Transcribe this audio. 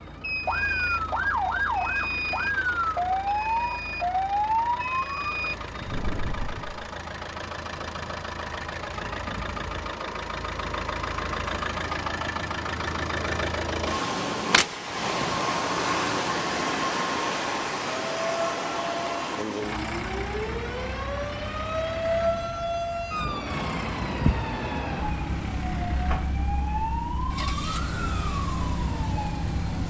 (no speech)